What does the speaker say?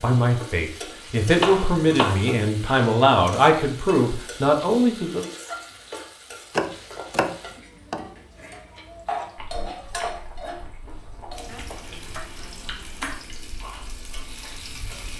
On my faith, if it were permitted me and time allowed, I could prove not only to the...